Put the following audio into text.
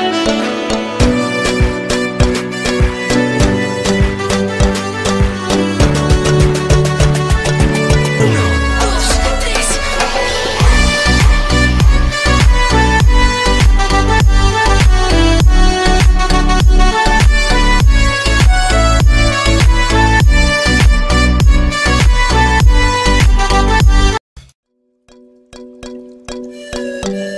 (no speech)